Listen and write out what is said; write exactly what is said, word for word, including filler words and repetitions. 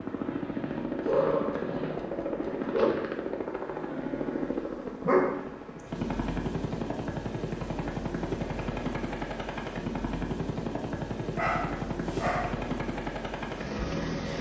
(no speech)